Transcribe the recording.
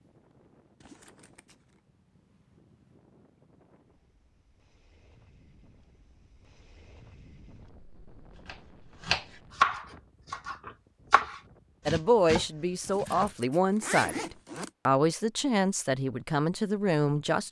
That a boy should be so awfully one-sided. Always the chance that he would come into the room just